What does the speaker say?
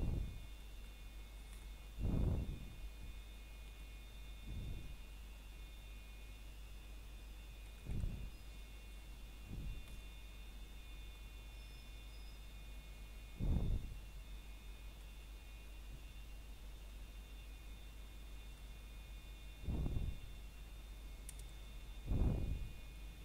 (no speech)